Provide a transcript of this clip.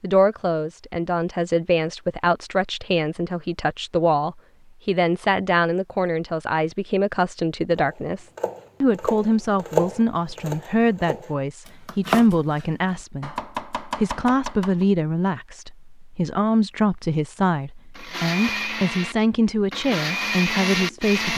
The door closed, and Dantes advanced with outstretched hands until he touched the wall. He then sat down in the corner until his eyes became accustomed to the darkness. Who had called himself Wilson Ostrom heard that voice. He trembled like an aspen. His clasp of Alida relaxed. His arms dropped to his side, and, as he sank into a chair and covered his face with